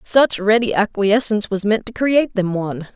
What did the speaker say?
Such ready acquiescence was meant to create them one.